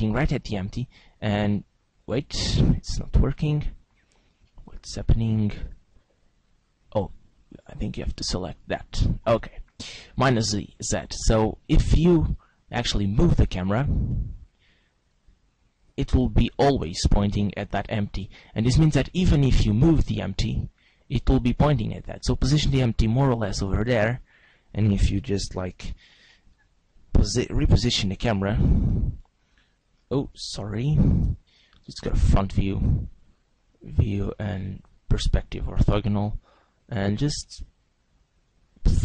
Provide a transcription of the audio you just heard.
right at the empty, and wait, it's not working. What's happening? Oh, I think you have to select that. Okay, minus Z. So if you actually move the camera, it will be always pointing at that empty, and this means that even if you move the empty, it will be pointing at that. So position the empty more or less over there, and if you just like reposition the camera, oh sorry, let's go to front view, and perspective orthogonal, and just